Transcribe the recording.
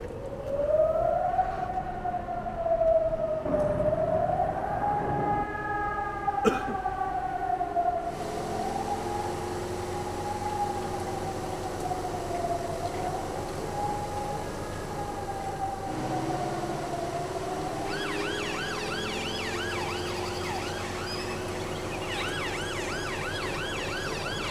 (no speech)